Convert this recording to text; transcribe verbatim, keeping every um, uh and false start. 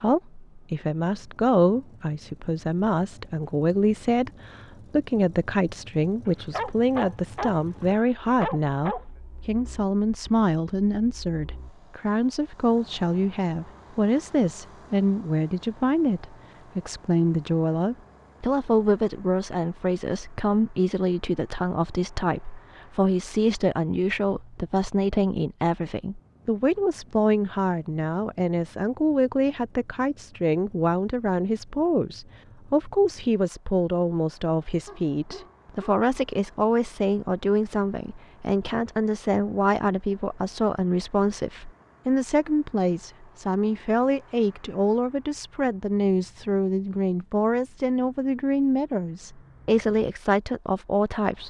Oh, if I must go, I suppose I must, Uncle Wiggily said, looking at the kite string, which was pulling at the stump very hard now. King Solomon smiled and answered, "Crowns of gold shall you have." "What is this, and where did you find it?" exclaimed the jeweler. Colorful vivid words and phrases come easily to the tongue of this type, for he sees the unusual, the fascinating in everything. The wind was blowing hard now, and as Uncle Wiggily had the kite string wound around his paws, of course he was pulled almost off his feet. The thoracic is always saying or doing something, and can't understand why other people are so unresponsive. In the second place, Sammy fairly ached all over to spread the news through the green forest and over the green meadows. Easily excited of all types,